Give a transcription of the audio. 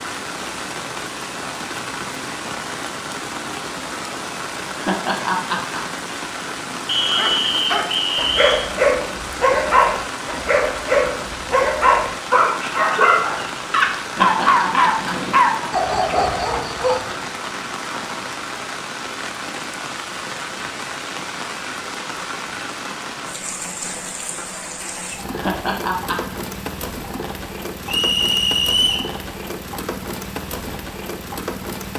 (no speech)